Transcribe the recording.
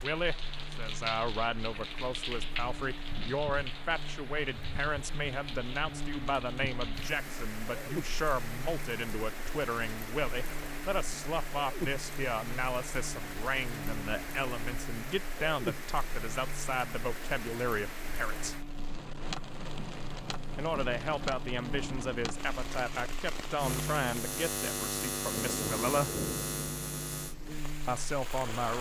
Willie, says Al, riding over close to his palfrey, your infatuated parents may have denounced you by the name of Jackson, but you sure molted into a twittering Willie. Let us slough off this here analysis of rain and the elements and get down to talk that is outside the vocabulary of parents. In order to help out the ambitions of his appetite, I kept on trying to get that receipt from Miss Willella. Myself on my